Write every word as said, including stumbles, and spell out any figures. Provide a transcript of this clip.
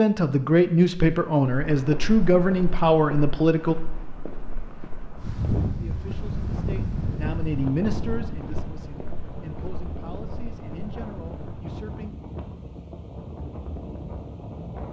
of the great newspaper owner as the true governing power in the political, the officials of the state nominating ministers and dismissing them, imposing policies and in general usurping